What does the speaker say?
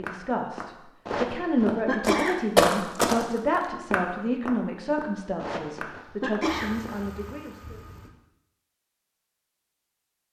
discussed. The canon of reputability, then, must adapt itself to the economic circumstances. The traditions and the degree of